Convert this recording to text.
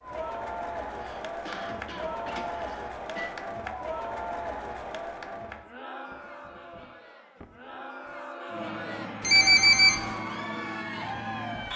(no speech)